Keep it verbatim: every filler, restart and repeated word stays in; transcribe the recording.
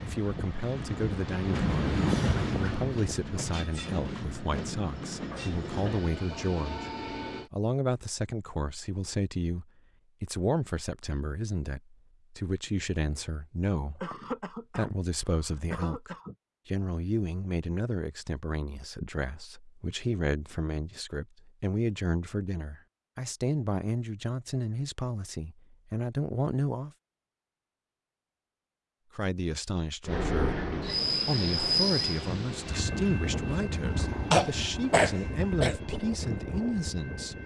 If you were compelled to go to the dining car, you would probably sit beside an elk with white socks, who will call the waiter George. Along about the second course, he will say to you, "It's warm for September, isn't it?" To which you should answer, "No." That will dispose of the elk. General Ewing made another extemporaneous address, which he read from manuscript, and we adjourned for dinner. "I stand by Andrew Johnson and his policy, and I don't want no off," cried the astonished juror. "On the authority of our most distinguished writers, the sheep is an emblem of peace and innocence."